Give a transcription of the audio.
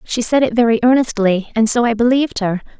She said it very earnestly, and so I believed her.